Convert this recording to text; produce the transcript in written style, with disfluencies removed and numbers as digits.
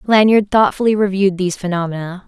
Lanyard thoughtfully reviewed these phenomena.